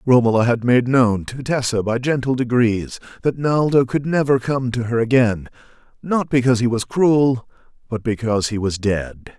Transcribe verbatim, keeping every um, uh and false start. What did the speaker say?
Romola had made known to Tessa by gentle degrees that Naldo could never come to her again, not because he was cruel, but because he was dead.